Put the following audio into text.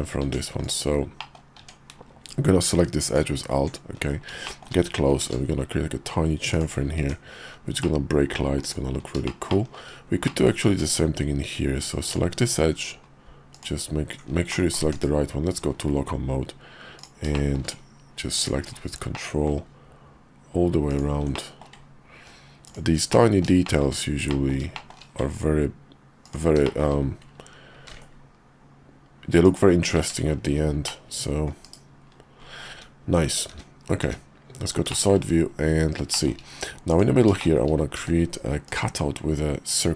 from this one. So I'm gonna select this edge with Alt, okay, get close, and we're gonna create a tiny chamfer in here, which is gonna break light. It's gonna look really cool. We could do actually the same thing in here. So select this edge, just make sure you select the right one. Let's go to local mode and just select it with Control all the way around. These tiny details usually are very they look very interesting at the end. So nice. Okay, let's go to side view and let's see. Now in the middle here, I want to create a cutout with a circle